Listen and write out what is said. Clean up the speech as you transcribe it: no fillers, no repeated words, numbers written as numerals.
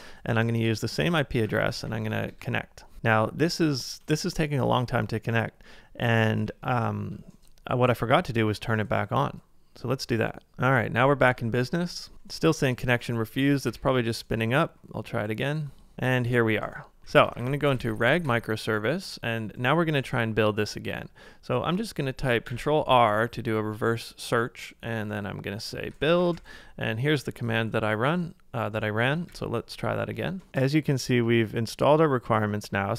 and I'm going to use the same IP address, and I'm going to connect. Now this is taking a long time to connect, and what I forgot to do was turn it back on. So let's do that. All right, now we're back in business. It's still saying connection refused. It's probably just spinning up. I'll try it again. And here we are. So I'm going to go into reg microservice, and now we're going to try and build this again. So I'm just going to type Control-R to do a reverse search, and then I'm going to say build, and here's the command that I ran. So let's try that again. As you can see, we've installed our requirements now.